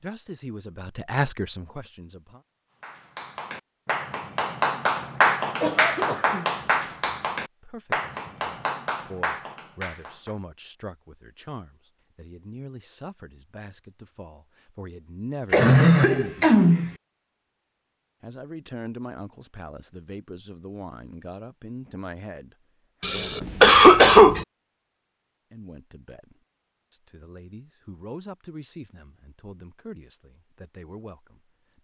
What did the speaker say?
Just as he was about to ask her some questions upon perfectness, or rather so much struck with her charms, that he had nearly suffered his basket to fall, for he had never As I returned to my uncle's palace, the vapors of the wine got up into my head, and went to bed. To the ladies, who rose up to receive them, and told them courteously that they were welcome.